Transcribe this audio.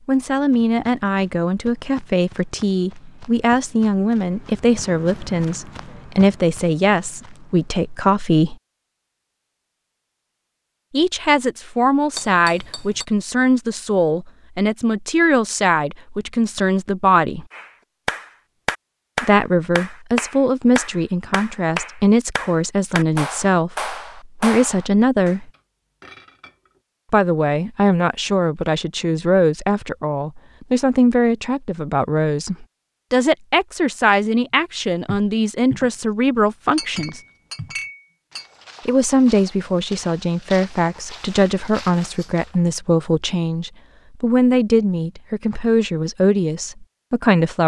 When Salamina and I go into a cafe for tea, we ask the young women if they serve Liptons, and if they say yes, we take coffee. Each has its formal side, which concerns the soul, and its material side, which concerns the body. That river is full of mystery and contrast in its course as London itself. There is such another. By the way, I am not sure but I should choose Rose after all. There's something very attractive about Rose. Does it exercise any action on these intracerebral functions? It was some days before she saw Jane Fairfax to judge of her honest regret in this woeful change, but when they did meet, her composure was odious. What kind of flower